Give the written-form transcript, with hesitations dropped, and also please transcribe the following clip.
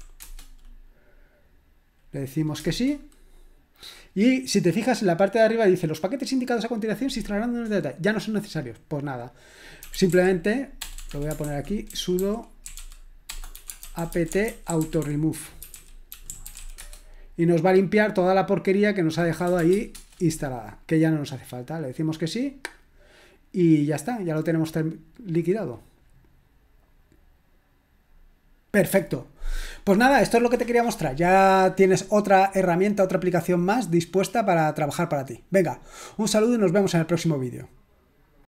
Le decimos que sí. Y si te fijas en la parte de arriba dice los paquetes indicados a continuación se instalarán de detalle. Ya no son necesarios. Pues nada. Simplemente lo voy a poner aquí. Sudo apt autoremove. Y nos va a limpiar toda la porquería que nos ha dejado ahí instalada. Que ya no nos hace falta. Le decimos que sí. Y ya está. Ya lo tenemos liquidado. Perfecto. Pues nada, esto es lo que te quería mostrar. Ya tienes otra herramienta, otra aplicación más dispuesta para trabajar para ti. Venga, un saludo y nos vemos en el próximo vídeo.